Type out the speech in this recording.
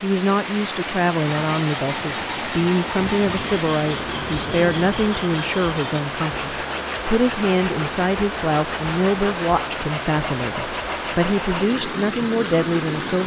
He was not used to traveling on omnibuses, being something of a sybarite who spared nothing to ensure his own comfort. He put his hand inside his blouse, and Milburgh watched him fascinated. But he produced nothing more deadly than a silver